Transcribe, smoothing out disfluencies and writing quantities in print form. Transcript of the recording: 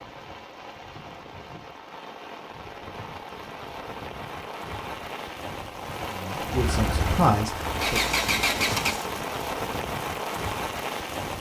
With some surprise,